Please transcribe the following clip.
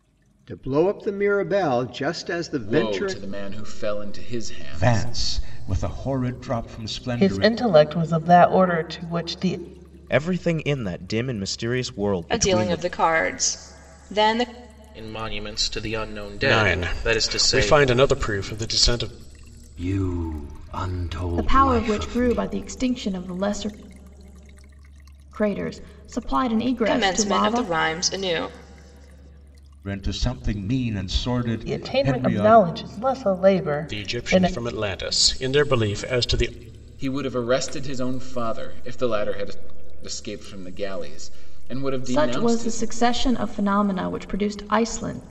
To blow up the Mirabelle just as the venture... Woe to the man who fell into his hands. Vance, with a horrid drop from splendor... His intellect was of that order to which the... Everything in that dim and mysterious world... A dealing of the cards. Then the... In monuments to the unknown dead. 9. That is to say... We find another proof of the descent of... You untold... The power of which grew by the extinction of the lesser... craters, supplied an egress to lava... Commencement of the rhymes anew. Into something mean and sordid. The attainment of knowledge is less a labor. The Egyptians from Atlantis, in their belief as to the... He would have arrested his own father if the latter had escaped from the galleys, and would have denounced... Such was the succession of phenomena which produced Iceland.